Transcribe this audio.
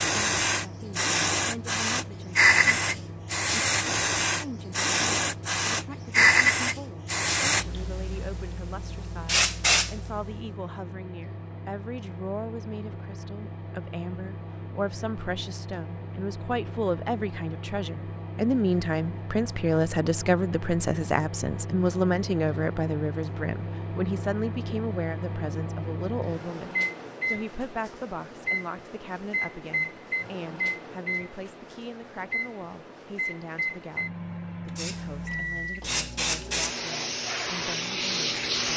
caffeine, when different negligence is changes the practically uncontrolled. Suddenly the lady opened her lustrous eyes and saw the eagle hovering near. Every drawer was made of crystal, of amber, or of some precious stone, and was quite full of every kind of treasure. In the meantime, Prince Peerless had discovered the princess's absence, and was lamenting over it by the river's brim, when he suddenly became aware of the presence of a little old woman. So he put back the box and locked the cabinet up again, and, having replaced the key in the crack in the wall, hastened down to the gallery. The great host and landed upon Sir Lancelot's realm, and bowing and